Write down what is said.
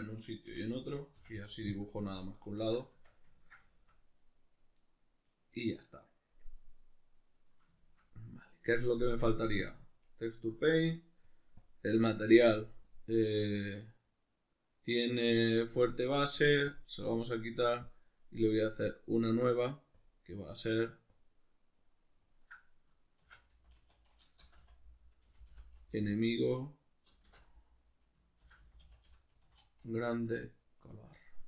en un sitio y en otro, y así dibujo nada más que un lado y ya está. Vale. ¿Qué es lo que me faltaría? Texture Paint. El material tiene fuerte base, se lo vamos a quitar y le voy a hacer una nueva que va a ser enemigo grande color.